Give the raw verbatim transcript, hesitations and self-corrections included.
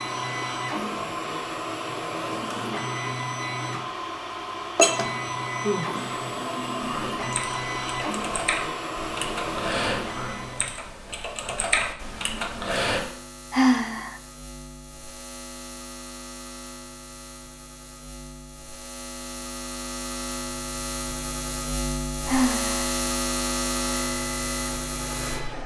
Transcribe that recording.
(no speech)